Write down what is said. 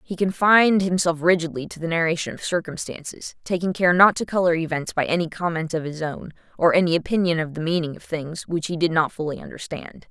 He confined himself rigidly to the narration of circumstances, taking care not to color events by any comment of his own, or any opinion of the meaning of things which he did not fully understand.